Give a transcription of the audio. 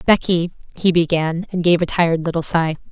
"Becky," he began, and gave a tired little sigh.